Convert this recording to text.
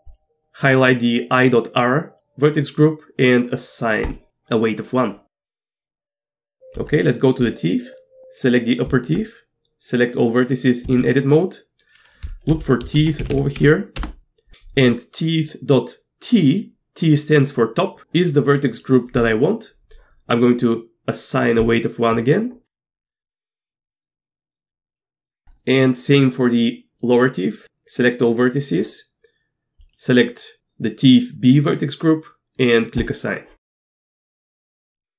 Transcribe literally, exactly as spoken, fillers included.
highlight the i.r vertex group and assign a weight of one. Okay, let's go to the teeth, select the upper teeth, select all vertices in edit mode, look for teeth over here, and teeth.t, T stands for top, is the vertex group that I want. I'm going to assign a weight of one again. And same for the lower teeth, select all vertices, select the teeth B vertex group, and click assign.